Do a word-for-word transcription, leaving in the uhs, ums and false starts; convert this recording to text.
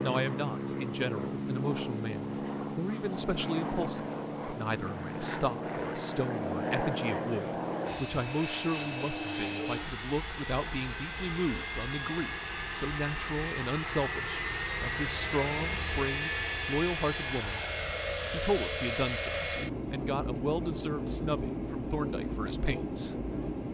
Now I am not, in general, an emotional man, or even especially impulsive. Neither am I a stock, or a stone, or an effigy of wood, which I most surely must have been if I could have looked without being deeply moved on the grief, so natural and unselfish, of this strong, brave, loyal-hearted woman. He told us he had done so, and got a well-deserved snubbing from Thorndyke for his pains.